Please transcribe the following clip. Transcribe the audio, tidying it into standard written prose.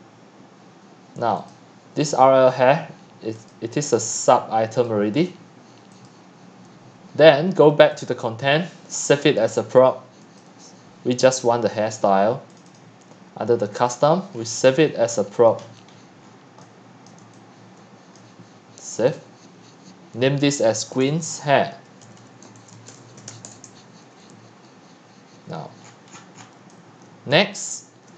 Now this RL hair, it is a sub item already. Then go back to the content, save it as a prop. We just want the hairstyle. Under the custom, we save it as a prop. Save. Name this as Queen's hair. Now, next,